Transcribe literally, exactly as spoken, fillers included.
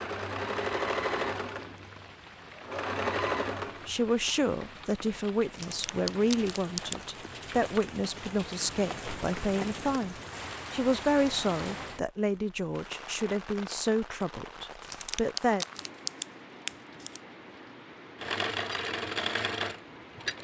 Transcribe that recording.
She was sure that if a witness were really wanted, that witness could not escape by paying a fine. She was very sorry that Lady George should have been so troubled, but then